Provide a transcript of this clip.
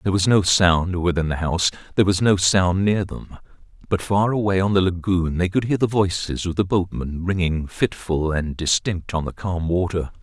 There was no sound within the house, there was no sound near them. But far away on the lagoon they could hear the voices of the boatmen ringing fitful and distinct on the calm water.